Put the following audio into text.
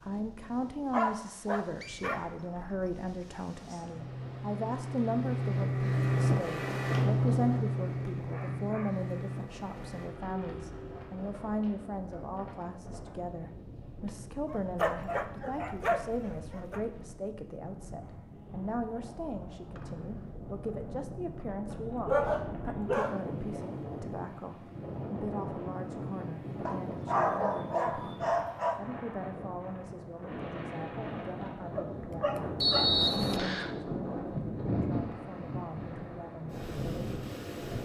"I'm counting on Mrs. Savor," she added in a hurried undertone to Annie. "I've asked a number of the representative work people, the foremen in the different shops and their families, and you'll find your friends of all classes together. Mrs. Kilburn and I have to thank you for saving us from a great mistake at the outset. And now you're staying," she continued. "We'll give it just the appearance we want." Hutton took out a piece of tobacco and bit off a large corner. Again, she remembered whereupon. "Hadn't we better follow Mrs. Wilmington's example and get up our little piano?" Some ministers were tried to form a bond between them and Mrs. Wilmington.